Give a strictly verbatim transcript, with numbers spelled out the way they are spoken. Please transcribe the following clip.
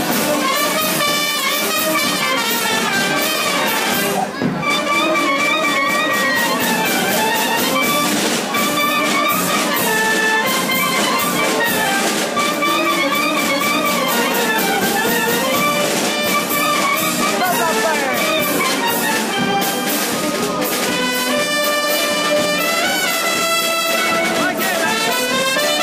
(no speech)